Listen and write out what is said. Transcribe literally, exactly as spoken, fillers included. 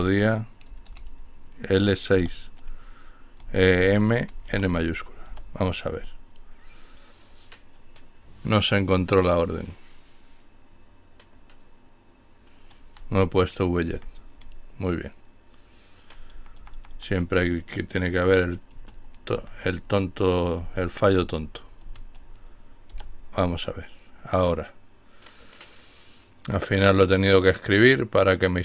día L seis eh, M N mayúscula. Vamos a ver. No se encontró la orden. No he puesto vjet. Muy bien. Siempre hay que tiene que haber el, el tonto, el fallo tonto. Vamos a ver. Ahora. Al final lo he tenido que escribir para que me